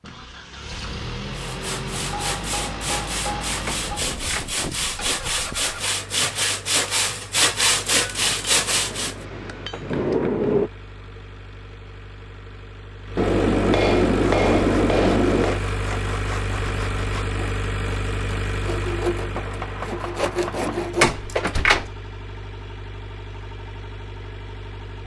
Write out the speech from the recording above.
(no speech)